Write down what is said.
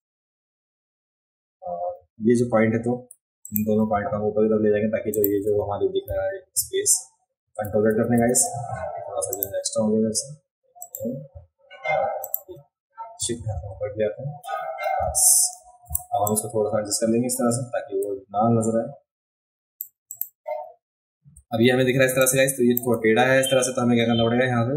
ये जो पॉइंट है तो इन दोनों पॉइंट को हम ऊपर की तरफ ले जाएंगे ताकि जो ये जो हमारे दिख रहा है स्पेस कंट्रोल करने का इस थोड़ा सा जो एक्स्ट्रा हो गया वैसे शिफ्ट करते हैं ऊपर ले आते हैं। बस अब हम इसको थोड़ा सा एडजस्ट कर लेंगे इस तरह से ताकि वो ना नजर आए। अब ये हमें दिख रहा है इस तरह से गाइस, तो ये थोड़ा टेढ़ा है इस तरह से, तो हमें क्या करना पड़ेगा यहाँ से